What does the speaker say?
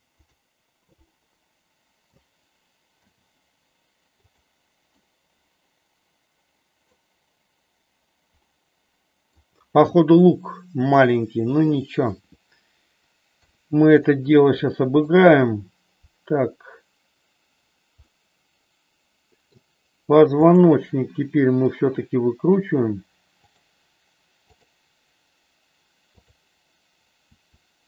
Походу лук маленький, но ничего. Мы это дело сейчас обыграем. Так. Позвоночник теперь мы все-таки выкручиваем.